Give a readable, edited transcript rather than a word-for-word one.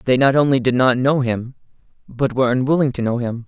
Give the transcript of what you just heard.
They not only did not know him, but were unwilling to know him.